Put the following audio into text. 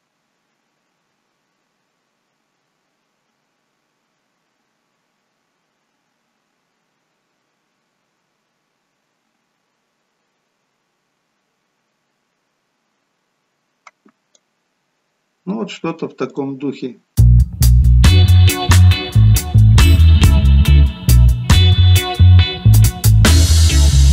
Ну вот что-то в таком духе.